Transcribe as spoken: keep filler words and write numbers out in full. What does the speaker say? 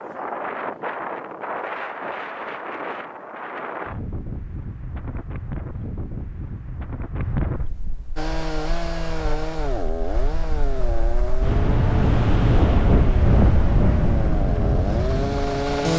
(no speech)